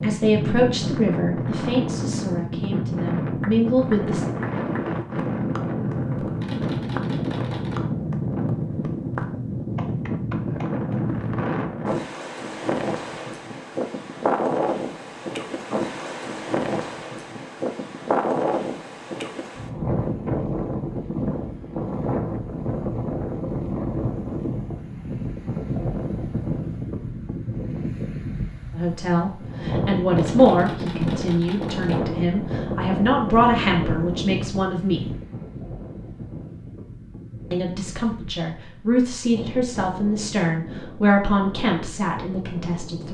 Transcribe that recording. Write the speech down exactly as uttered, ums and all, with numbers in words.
As they approached the river, the faint susurra came to them, mingled with the hotel. And what is more, he continued, turning to him, I have not brought a hamper, which makes one of me. In of discomfiture, Ruth seated herself in the stern, whereupon Kemp sat in the contested